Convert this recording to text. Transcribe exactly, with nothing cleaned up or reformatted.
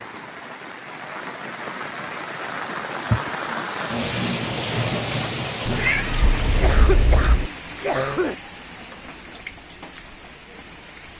(no speech)